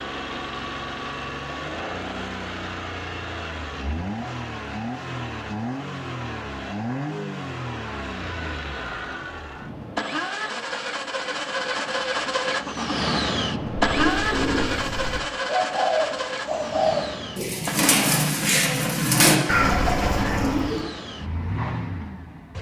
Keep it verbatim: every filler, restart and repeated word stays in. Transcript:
(no speech)